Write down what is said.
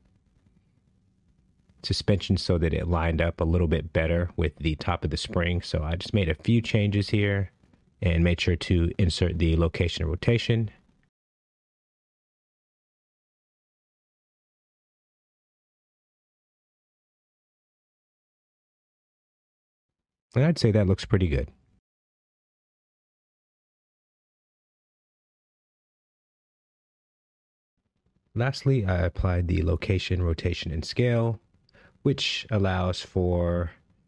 suspension so that it lined up a little bit better with the top of the spring. So I just made a few changes here and made sure to insert the location of rotation. And I'd say that looks pretty good. Lastly, I applied the location, rotation, and scale, which allows for